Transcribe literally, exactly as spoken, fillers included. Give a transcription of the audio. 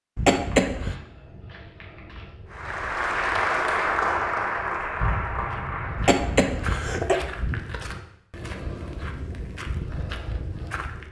(no speech)